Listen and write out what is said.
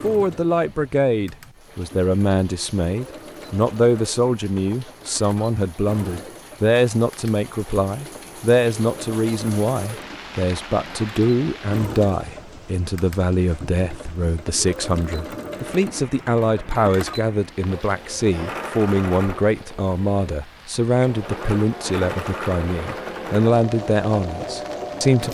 Forward the light brigade! Was there a man dismayed? Not though the soldier knew someone had blundered. Theirs not to make reply, theirs not to reason why, theirs but to do and die. Into the valley of death rode the 600. The fleets of the Allied powers gathered in the Black Sea, forming one great armada, surrounded the peninsula of the Crimea and landed their armies. Seemed to